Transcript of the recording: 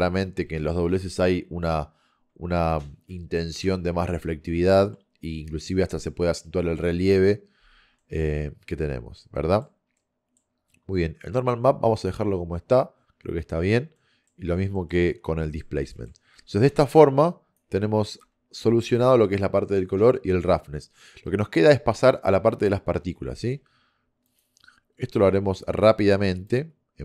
claramente que en los dobleces hay una intención de más reflectividad e inclusive hasta se puede acentuar el relieve que tenemos, ¿verdad? Muy bien, el normal map vamos a dejarlo como está, creo que está bien, y lo mismo que con el displacement. Entonces de esta forma tenemos solucionado lo que es la parte del color y el roughness. Lo que nos queda es pasar a la parte de las partículas, ¿sí? Esto lo haremos rápidamente.